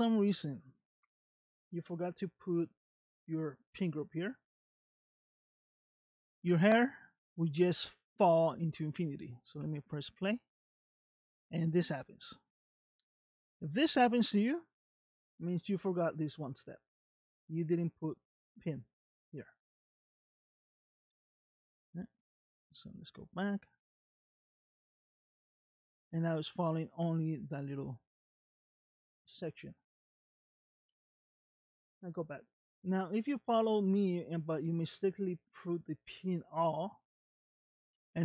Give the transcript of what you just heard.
some reason you forgot to put your pin group here, your hair will just fall into infinity. So let me press play, and this happens. If this happens to you, it means you forgot this one step. You didn't put pin here. Yeah. So let's go back. And now it's falling only that little section. Now go back. Now if you follow me but you mistakenly put the pin all,